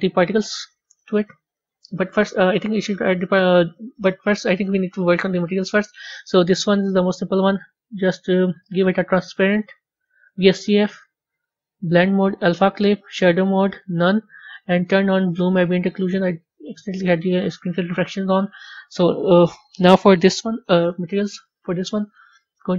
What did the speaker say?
the particles to it. But first I think we should add the but first I think we need to work on the materials first. So this one is the most simple one. Just give it a transparent, VSCF, blend mode, alpha clip, shadow mode, none, and turn on bloom ambient occlusion. I accidentally had the screen reflections on. So now for this one, materials for this one,